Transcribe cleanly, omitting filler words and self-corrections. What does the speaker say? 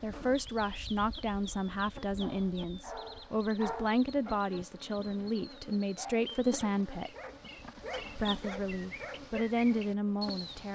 Their first rush knocked down some half-dozen Indians, over whose blanketed bodies the children leaped and made straight for the sand pit. Breath of relief, but it ended in a moan of terror.